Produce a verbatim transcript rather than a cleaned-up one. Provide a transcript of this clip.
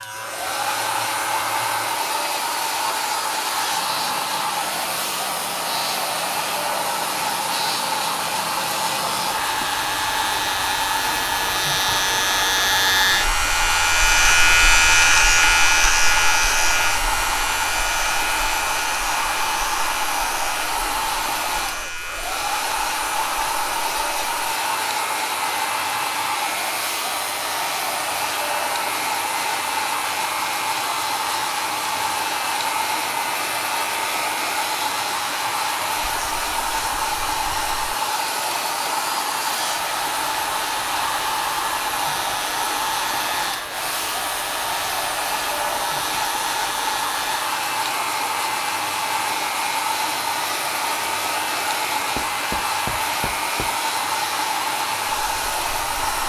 (no speech)